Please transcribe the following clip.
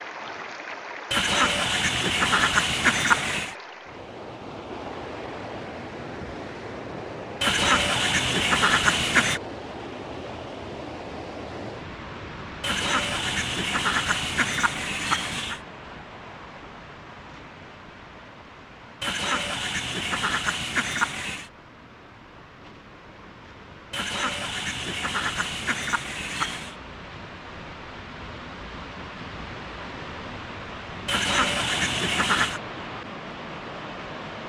(no speech)